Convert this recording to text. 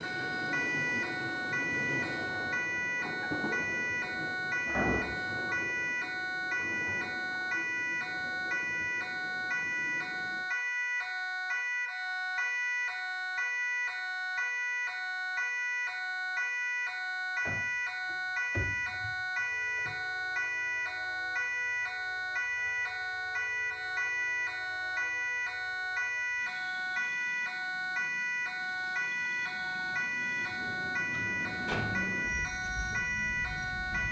(no speech)